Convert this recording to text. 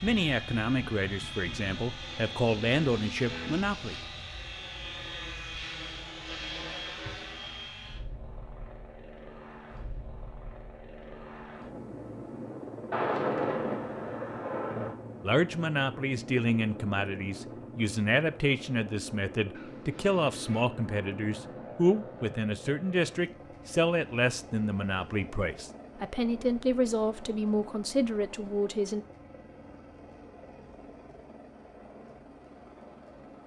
Many economic writers, for example, have called land ownership monopoly. Large monopolies dealing in commodities use an adaptation of this method to kill off small competitors who, within a certain district, sell at less than the monopoly price. I penitently resolved to be more considerate toward his